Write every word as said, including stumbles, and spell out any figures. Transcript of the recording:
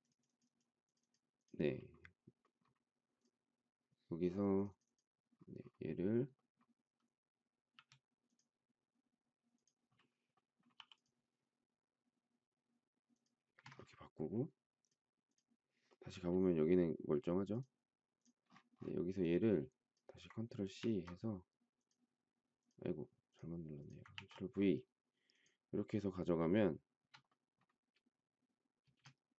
네. 여기서 네, 얘를 이렇게 바꾸고 다시 가보면 여기는 멀쩡하죠? 네, 여기서 얘를 다시 컨트롤 C 해서 아이고 잘못 눌렀네요. 컨트롤 V 이렇게 해서 가져가면